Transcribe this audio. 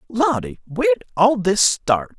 Lottie, where'd all this start?